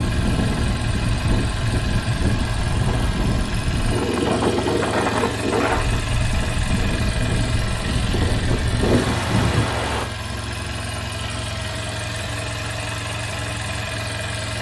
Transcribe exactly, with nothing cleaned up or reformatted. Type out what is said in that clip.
(no speech)